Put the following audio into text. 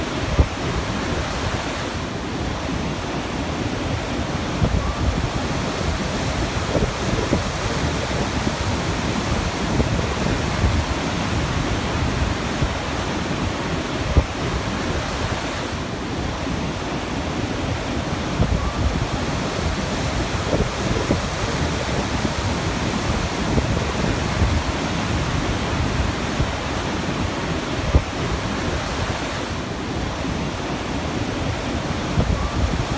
(no speech)